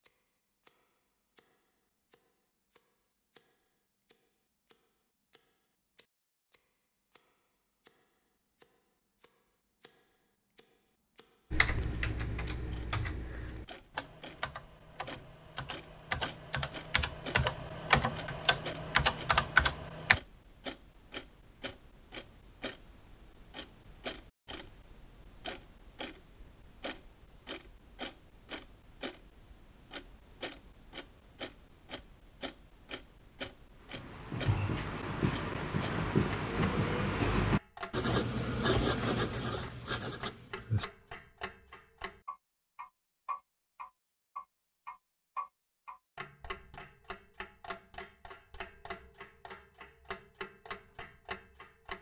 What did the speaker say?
(no speech)